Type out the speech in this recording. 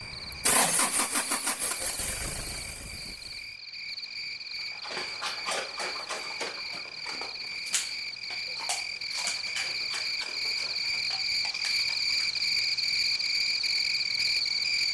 (no speech)